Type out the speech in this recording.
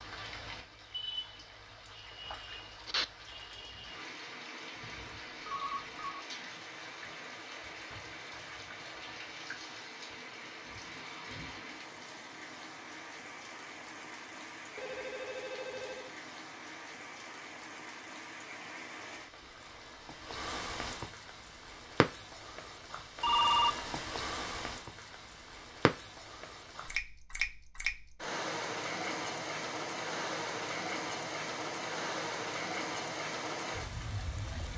(no speech)